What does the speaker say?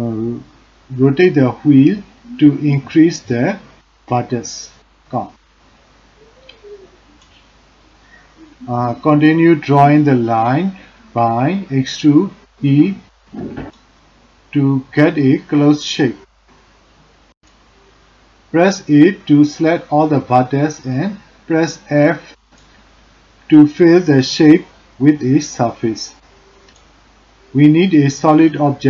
rotate the wheel to increase the butterscotch. Continue drawing the line by extrude E to get a closed shape. Press it to select all the butters and press F to fill the shape with a surface. We need a solid object